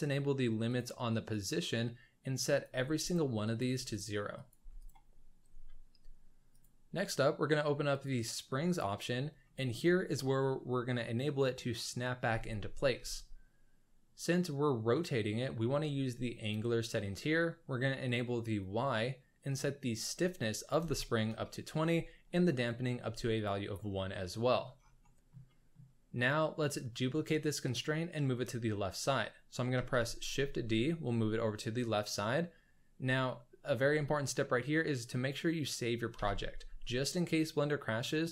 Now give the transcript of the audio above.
enable the limits on the position and set every single one of these to 0. Next up, we're going to open up the springs option, and here is where we're going to enable it to snap back into place. Since we're rotating it, we want to use the angular settings here. We're going to enable the Y and set the stiffness of the spring up to 20 and the dampening up to a value of 1 as well. Now let's duplicate this constraint and move it to the left side. So I'm going to press Shift D, we'll move it over to the left side. Now, a very important step right here is to make sure you save your project. Just in case Blender crashes,